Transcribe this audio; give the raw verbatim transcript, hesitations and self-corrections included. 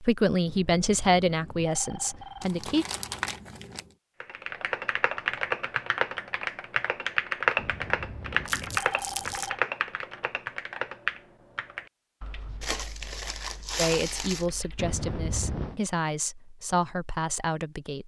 Frequently, he bent his head in acquiescence, and the key... its evil suggestiveness. His eyes saw her pass out of the gate.